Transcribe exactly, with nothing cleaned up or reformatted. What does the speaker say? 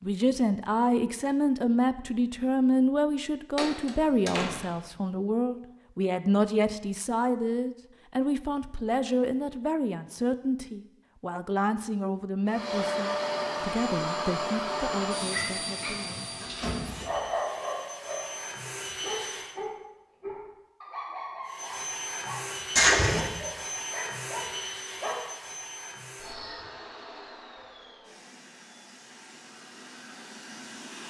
Bridget and I examined a map to determine where we should go to bury ourselves from the world. We had not yet decided, and we found pleasure in that very uncertainty. While glancing over the map, we said, together they hit the elevators that had been made.